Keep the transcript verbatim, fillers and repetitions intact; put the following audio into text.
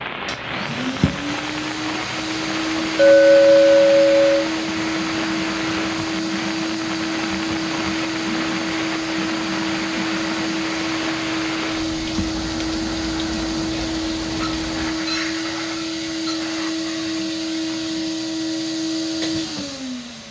(no speech)